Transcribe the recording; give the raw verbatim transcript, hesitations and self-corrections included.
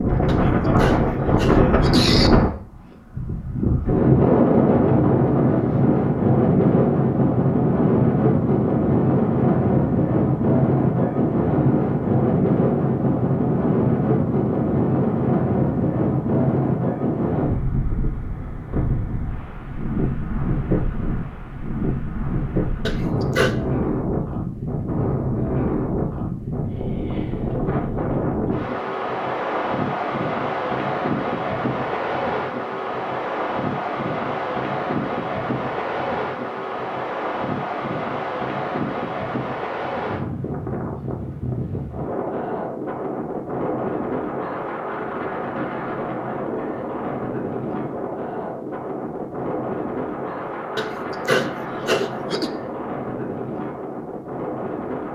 (no speech)